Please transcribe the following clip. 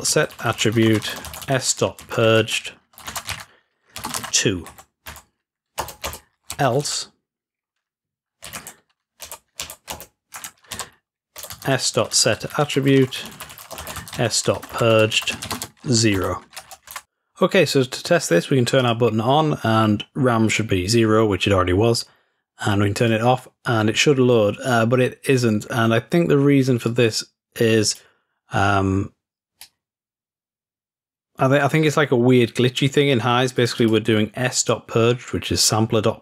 set attribute s.purged 2. Else s.set attribute s.purged 0. Okay, so to test this, we can turn our button on and RAM should be 0, which it already was. And we can turn it off and it should load, but it isn't. And I think the reason for this is, I think it's like a weird glitchy thing in Highs. Basically, we're doing s.purged, which is sampler.purged.